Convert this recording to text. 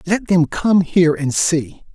Let them come here and see.